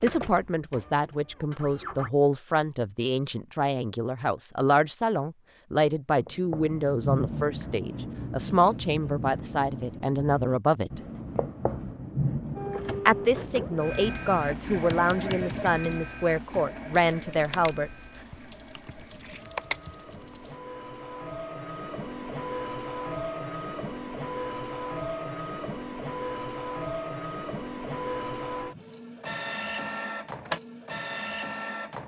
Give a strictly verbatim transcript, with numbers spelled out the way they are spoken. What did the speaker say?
This apartment was that which composed the whole front of the ancient triangular house, a large salon, lighted by two windows on the first stage, a small chamber by the side of it, and another above it. At this signal, eight guards who were lounging in the sun in the square court ran to their halberds.